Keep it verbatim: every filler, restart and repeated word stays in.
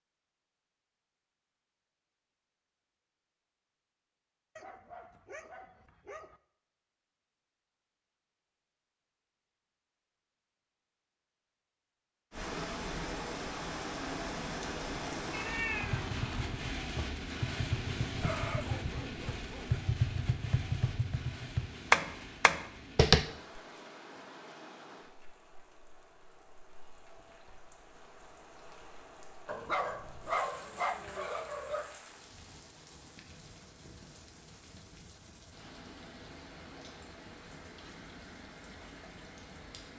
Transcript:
(no speech)